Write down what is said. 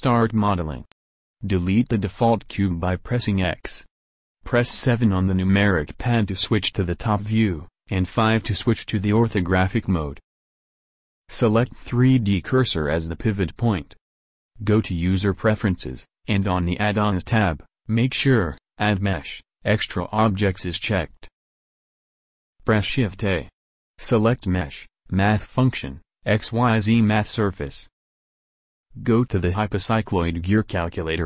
Start modeling. Delete the default cube by pressing X. Press 7 on the numeric pad to switch to the top view, and 5 to switch to the orthographic mode. Select 3D cursor as the pivot point. Go to User Preferences, and on the Add-ons tab, make sure Add Mesh, Extra Objects is checked. Press Shift-A. Select Mesh, Math Function, XYZ Math Surface. Go to the Hypocycloid Gear Calculator